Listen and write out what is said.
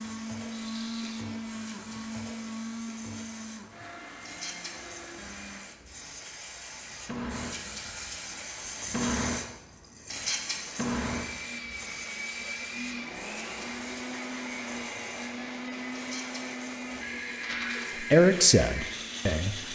Eric said, okay,